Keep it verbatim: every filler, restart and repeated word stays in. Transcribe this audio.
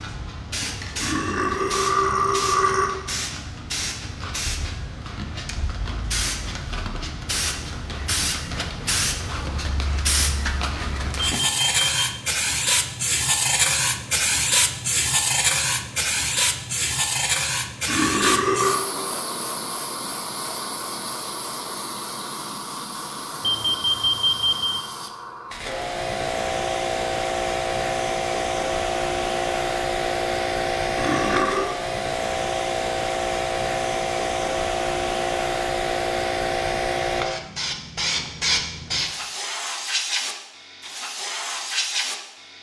(no speech)